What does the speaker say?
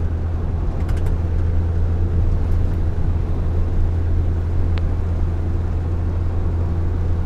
(no speech)